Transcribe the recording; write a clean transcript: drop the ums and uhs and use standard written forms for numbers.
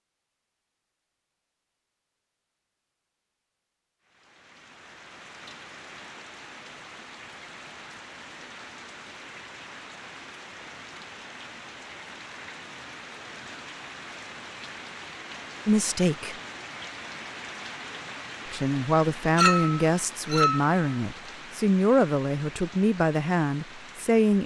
Mistake. While the family and guests were admiring it, Signora Vallejo took me by the hand, saying